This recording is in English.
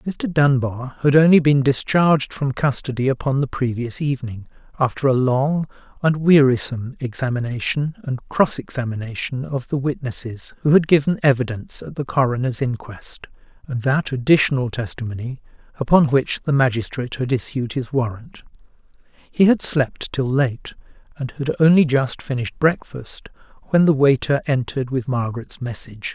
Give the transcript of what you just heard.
Mr. Dunbar had only been discharged from custody upon the previous evening, after a long and wearisome examination and cross-examination of the witnesses who had given evidence at the coroner's inquest, and that additional testimony upon which the magistrate had issued his warrant. He had slept till late, and had only just finished breakfast when the waiter entered with Margaret's message.